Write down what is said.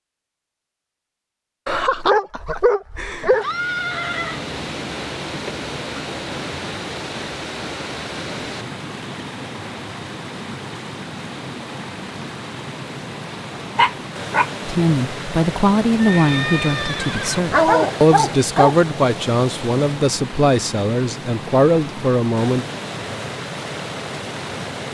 By the quality of the wine he directed to be served. Wolves discovered by chance one of the supply sellers and quarreled for a moment.